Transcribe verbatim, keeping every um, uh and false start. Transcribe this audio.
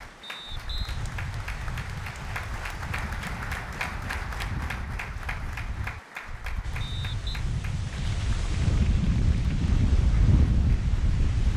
(no speech)